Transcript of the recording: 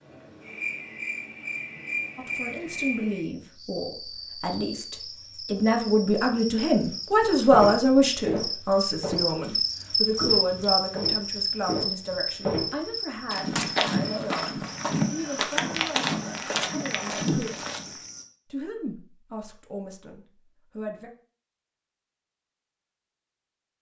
Not for an instant believe, or, at least, it never would be ugly to him. "Quite as well as I wish to," answered Sir Norman, with a cool and rather contemptuous glance in his direction. "I never had, I may add, even friends or anyone like Prudence." "To whom?" asked Ormiston, who had